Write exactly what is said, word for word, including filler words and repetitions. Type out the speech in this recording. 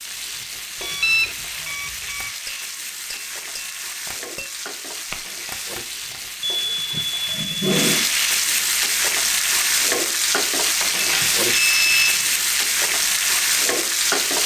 (no speech)